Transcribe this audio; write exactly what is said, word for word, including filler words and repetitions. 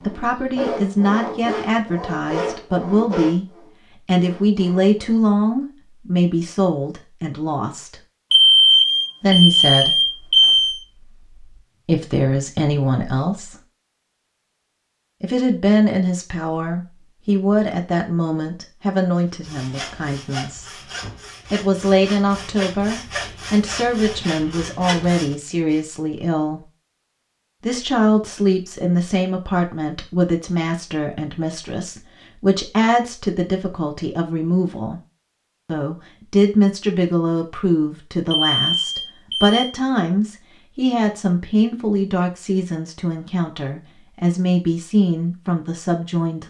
The property is not yet advertised, but will be, and if we delay too long, may be sold and lost." Then he said, "If there is anyone else?" If it had been in his power, he would at that moment have anointed him with kindness. It was late in October, and Sir Richmond was already seriously ill. This child sleeps in the same apartment with its master and mistress, which adds to the difficulty of removal, though did Mister Bigelow prove to the last, but at times he had some painfully dark seasons to encounter, as may be seen from the subjoined